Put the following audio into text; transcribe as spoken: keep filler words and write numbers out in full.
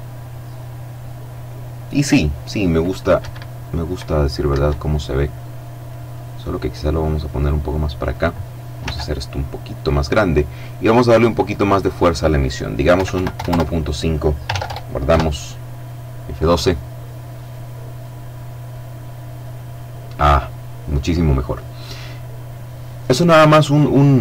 Y sí, sí, me gusta, me gusta decir verdad cómo se ve. Solo que quizá lo vamos a poner un poco más para acá. Vamos a hacer esto un poquito más grande. Y vamos a darle un poquito más de fuerza a la emisión. Digamos un uno punto cinco. Guardamos F doce. Ah, muchísimo mejor. Eso nada más un... un